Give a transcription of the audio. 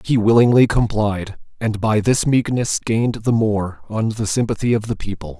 He willingly complied, and by this meekness gained the more on the sympathy of the people.